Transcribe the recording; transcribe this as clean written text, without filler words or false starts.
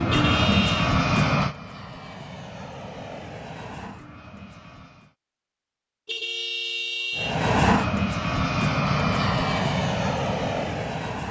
(no speech)